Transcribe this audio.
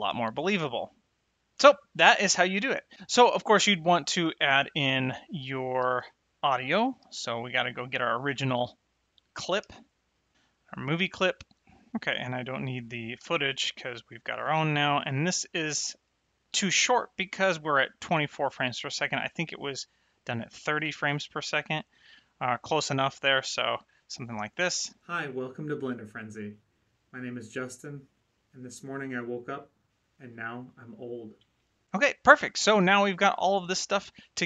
a lot more believable. So that is how you do it. So of course you'd want to add in your audio. So we got to go get our original clip, our movie clip. Okay, and I don't need the footage because we've got our own now. And this is too short because we're at 24 frames per second. I think it was done at 30 frames per second. Close enough there, so something like this. Hi, welcome to Blender Frenzy. My name is Justin, and this morning I woke up, and now I'm old. Okay, perfect. So now we've got all of this stuff together.